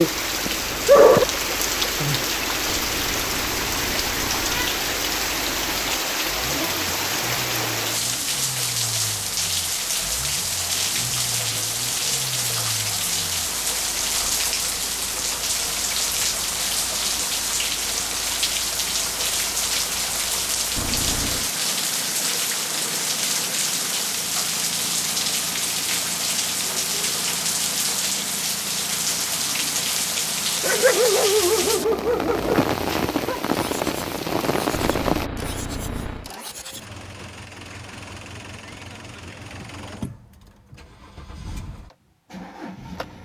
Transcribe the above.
(no speech)